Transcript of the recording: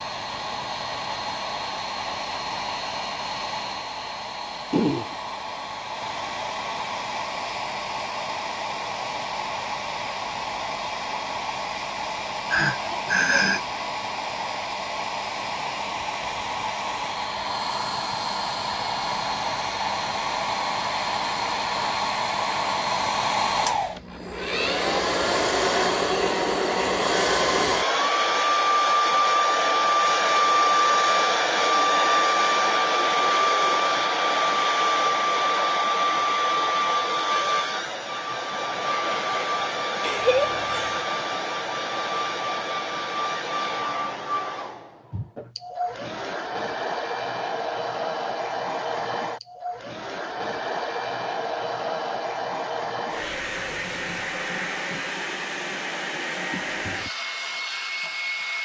(no speech)